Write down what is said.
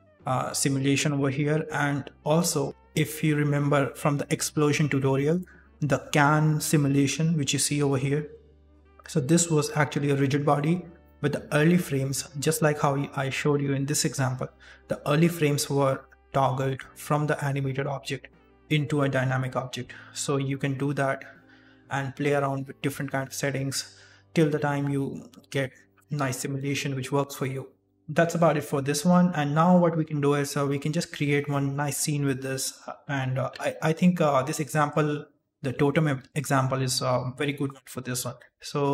simulation over here. And also, if you remember from the explosion tutorial, the CAN simulation which you see over here, so this was actually a rigid body with the early frames, just like how I showed you in this example. The early frames were toggled from the animated object into a dynamic object. So you can do that and play around with different kind of settings till the time you get nice simulation which works for you. That's about it for this one. And now what we can do is we can just create one nice scene with this. And I think this example, the totem example, is a very good one for this one. So